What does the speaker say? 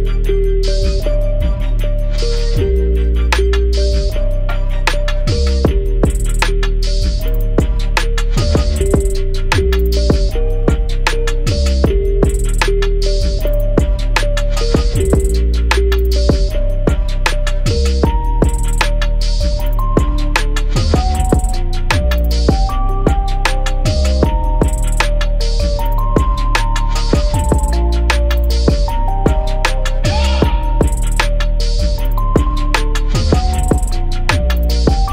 (no speech)